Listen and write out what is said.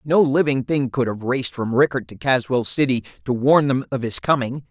No living thing could have raced from Rickert to Caswell City to warn them of his coming.